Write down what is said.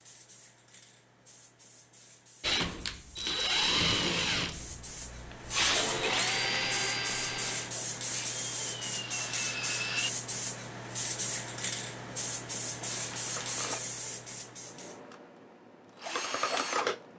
(no speech)